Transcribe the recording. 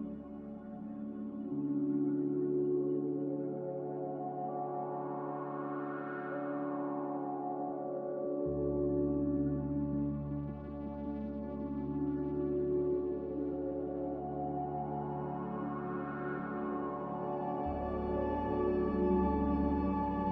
(no speech)